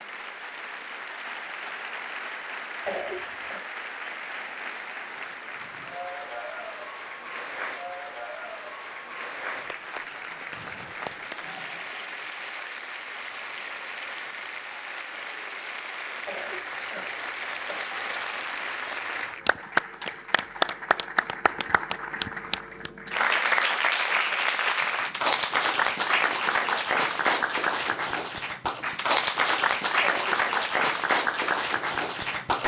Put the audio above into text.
(no speech)